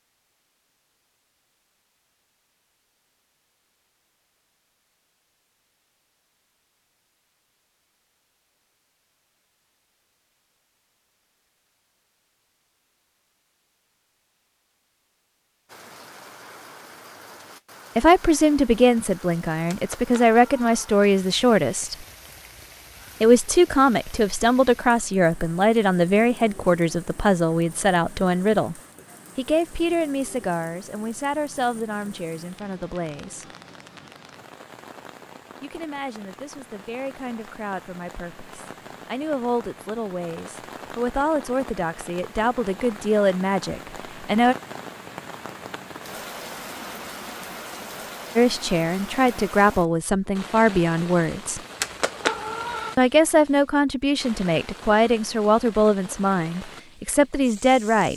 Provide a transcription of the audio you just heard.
If I presume to begin, said Blinkiron, it's because I reckon my story is the shortest. It was too comic to have stumbled across Europe and lighted on the very headquarters of the puzzle we had set out to unriddle. He gave Peter and me cigars, and we sat ourselves in armchairs in front of the blaze. You can imagine that this was the very kind of crowd for my purpose. I knew of old its little ways, but with all its orthodoxy it dabbled a good deal in magic, and his chair and tried to grapple with something far beyond words. So I guess I've no contribution to make to quieting Sir Walter Bullivant's mind, except that he's dead right.